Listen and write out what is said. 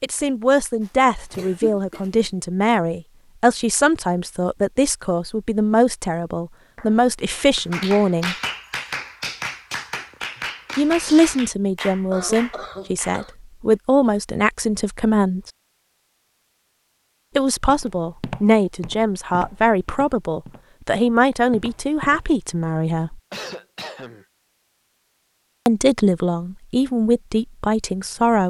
It seemed worse than death to reveal her condition to Mary, else she sometimes thought that this course would be the most terrible, the most efficient warning. "You must listen to me, Jem Wilson," she said, with almost an accent of command. It was possible, nay, to Jem's heart very probable, that he might only be too happy to marry her. And did live long, even with deep biting sorrow.